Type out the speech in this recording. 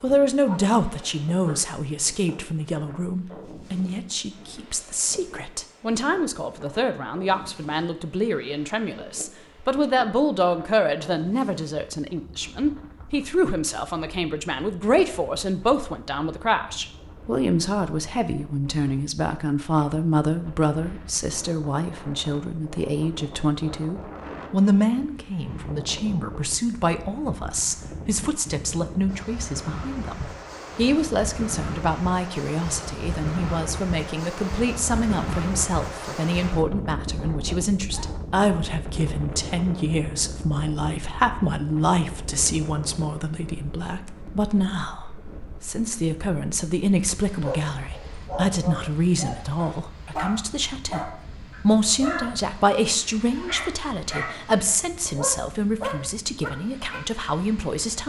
For there is no doubt that she knows how he escaped from the Yellow Room, and yet she keeps the secret. When time was called for the third round, the Oxford man looked bleary and tremulous, but with that bulldog courage that never deserts an Englishman, he threw himself on the Cambridge man with great force, and both went down with a crash. William's heart was heavy when turning his back on father, mother, brother, sister, wife, and children at the age of 22. When the man came from the chamber pursued by all of us, his footsteps left no traces behind them. He was less concerned about my curiosity than he was for making a complete summing up for himself of any important matter in which he was interested. I would have given 10 years of my life, half my life, to see once more the lady in black. But now, since the occurrence of the inexplicable gallery, I did not reason at all. I comes to the chateau. Monsieur Darzac, by a strange fatality, absents himself and refuses to give any account of how he employs his time.